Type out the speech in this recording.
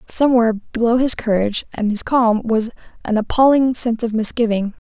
Somewhere below his courage and his calm was an appalling sense of misgiving.